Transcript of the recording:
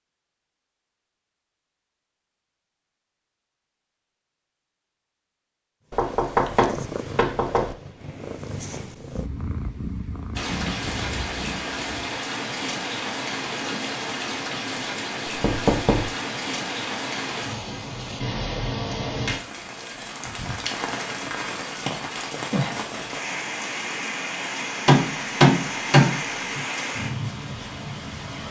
(no speech)